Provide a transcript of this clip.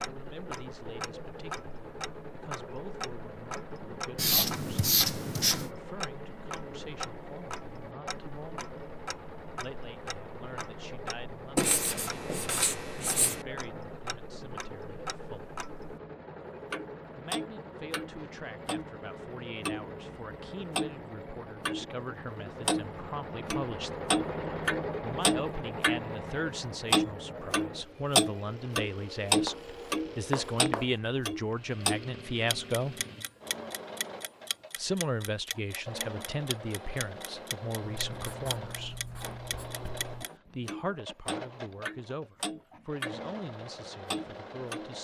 I remember these ladies particularly, because both were remarkably good talkers. Referring to conversational quality not too long ago. Lately, I have learned that she died in London. She was buried in the Plymouth Cemetery at Fulham. The magnet failed to attract after about 48 hours, for a keen-witted reporter discovered her methods and promptly published them. In my opening added a third sensational surprise. One of the London dailies asked, "Is this going to be another Georgia magnet fiasco?" Similar investigations have attended the appearance of more recent performers. The hardest part of the work is over, for it is only necessary for the girl to